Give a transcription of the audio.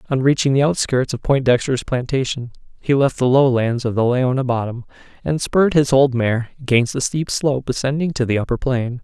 On reaching the outskirts of Poindexter's plantation, he left the lowlands of the Leona bottom and spurred his old mare against the steep slope ascending to the upper plain.